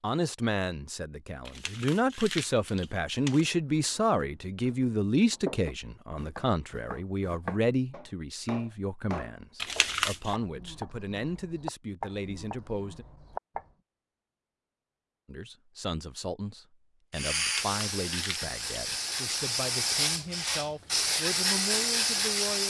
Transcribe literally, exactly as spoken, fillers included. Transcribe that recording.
"Honest man," said the calender, "do not put yourself in a passion. We should be sorry to give you the least occasion. On the contrary, we are ready to receive your commands." Upon which, to put an end to the dispute, the ladies interposed, sons of sultans, and of the five ladies of Baghdad, who stood by the king himself, were the memorials of the royal